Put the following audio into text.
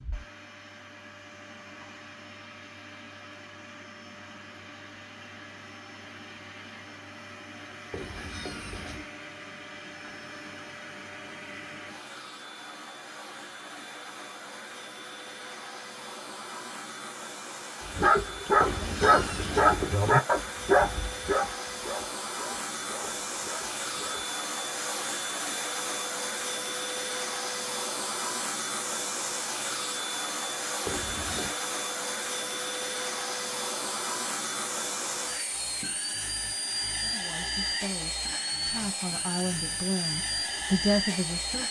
Half on the island of Bloom. The death of his